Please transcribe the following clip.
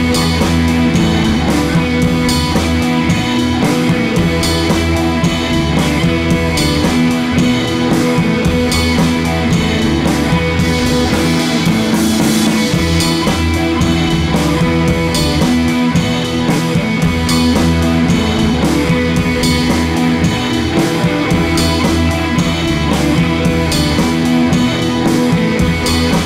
(no speech)